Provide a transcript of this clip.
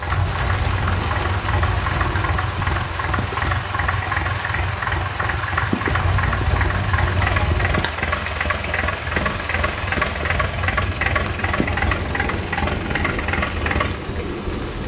(no speech)